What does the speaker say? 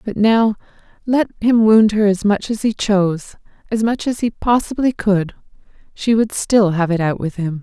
But now let him wound her as much as he chose, as much as he possibly could. She would still have it out with him.